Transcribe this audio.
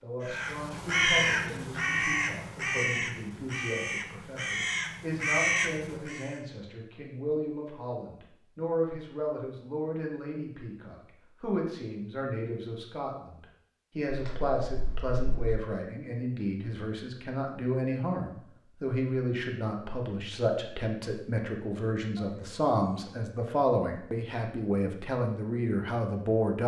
So a strong Republican was according to the enthusiastic professor, is not ashamed of his ancestor, King William of Holland, nor of his relatives Lord and Lady Peacock, who, it seems, are natives of Scotland. He has a placid, pleasant way of writing, and indeed his verses cannot do any harm, though he really should not publish such attempts at metrical versions of the Psalms as the following, a happy way of telling the reader how the boar died.